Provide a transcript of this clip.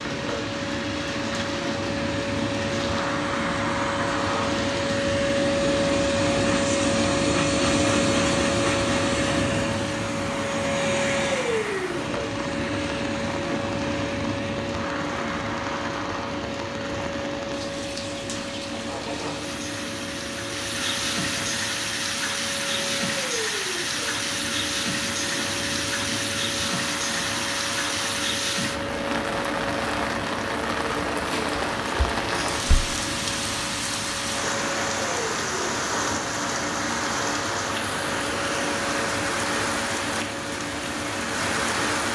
(no speech)